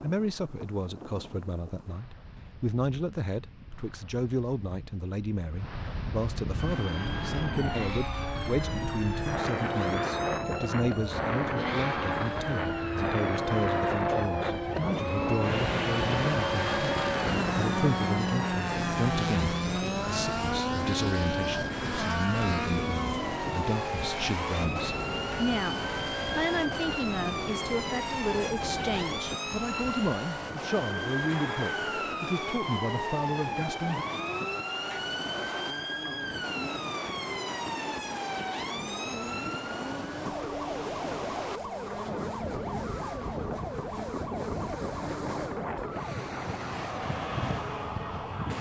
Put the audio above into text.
A merry supper it was at Cosford Manor that night, with Nigel at the head, betwixt the jovial old knight and the Lady Mary, whilst at the farther end Samkin Aylward, wedged between two servant maids, kept his neighbors in alternate laughter and terror as he told us tales of the French wars. Nigel had drawn a little golden ring from his hat, and it twinkled when it emptied. Once again the sickness of disorientation, seeing no one in the room, and darkness shivered round us. Now, the plan I'm thinking of is to effect a little exchange. What I call to mind, a charm for a wounded hawk, which was taught me by the fowler of Gaston.